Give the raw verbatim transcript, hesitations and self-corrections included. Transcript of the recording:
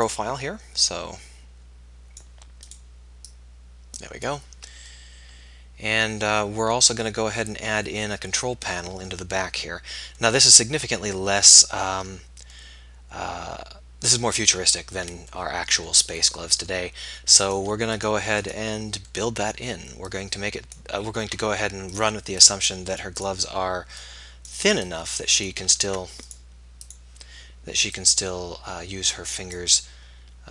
profile here. So there we go. And uh, we're also going to go ahead and add in a control panel into the back here. Now this is significantly less, um, uh, this is more futuristic than our actual space gloves today. So we're going to go ahead and build that in. We're going to make it, uh, we're going to go ahead and run with the assumption that her gloves are thin enough that she can still, that she can still uh, use her fingers